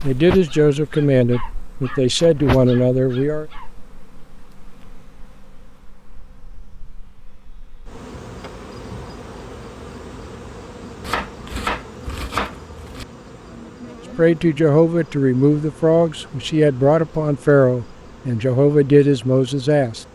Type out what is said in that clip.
They did as Joseph commanded, but they said to one another, "We are..." Prayed to Jehovah to remove the frogs which he had brought upon Pharaoh, and Jehovah did as Moses asked.